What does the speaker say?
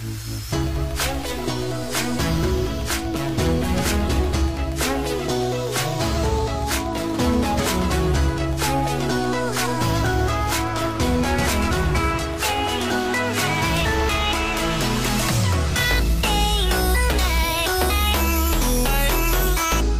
(no speech)